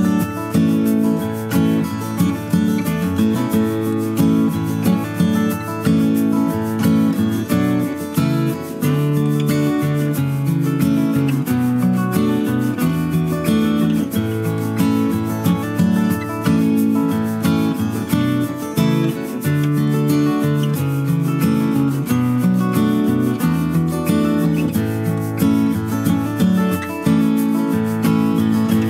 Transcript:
(no speech)